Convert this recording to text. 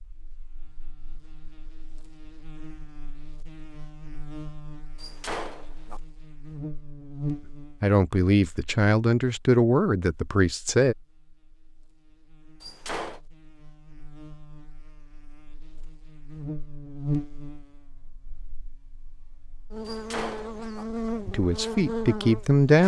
I don't believe the child understood a word that the priest said. To his feet to keep them down.